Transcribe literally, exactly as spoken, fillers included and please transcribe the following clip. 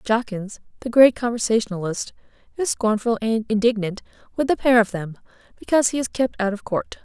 Jawkins, the great conversationalist, is scornful and indignant with the pair of them, because he is kept out of court.